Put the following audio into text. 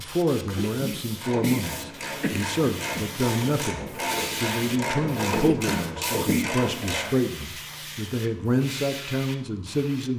4 of them were absent 4 months and searched but found nothing, so they returned and told them, so pressed with Scraton, that they had ransacked towns and cities and